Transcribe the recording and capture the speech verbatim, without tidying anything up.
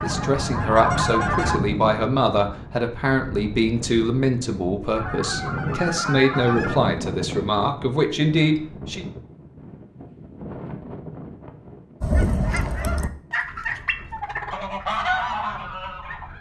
This dressing her up so prettily by her mother had apparently been to lamentable purpose. Kes made no reply to this remark, of which indeed she...